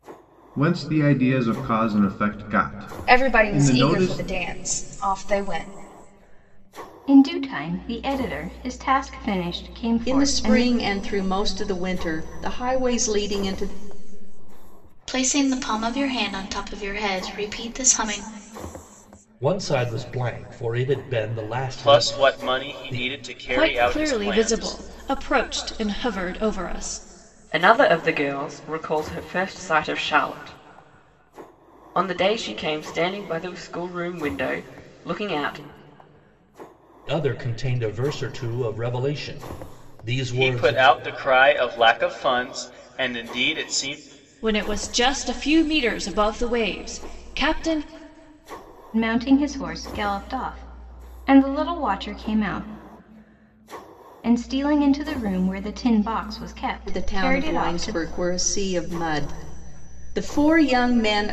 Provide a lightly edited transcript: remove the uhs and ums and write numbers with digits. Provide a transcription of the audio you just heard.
Whence the ideas of cause and effect got. Everybody was eager for the dance. Off they went. In due time, the editor, his task finished, came forth. In the spring and through most of the winter, the highways leading into... Placing the palm of your hand on top of your head, repeat this humming. One side was blank, for it had been the last... Plus what money he needed to carry out his plans. Quite clearly visible, approached and hovered over us. Another of the girls recalls her first sight of Charlotte. On the day she came standing by the schoolroom window, looking out. The other contained a verse or two of Revelation. These words... He put out the cry of lack of funds, and indeed it seemed... When it was just a few meters above the waves, Captain... mounting his horse, galloped off, and the little watcher came out, and stealing into the room where the tin box was kept, the town of Winesburg were a sea of mud. The 4 young men